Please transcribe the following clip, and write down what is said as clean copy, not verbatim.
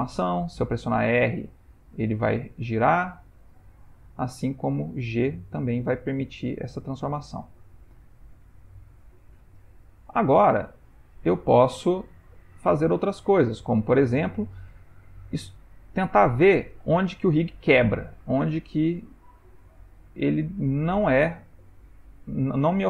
ação. Se eu pressionar R, ele vai girar, assim como G também vai permitir essa transformação. Agora, eu posso fazer outras coisas, como, por exemplo, tentar ver onde que o rig quebra, onde que ele não me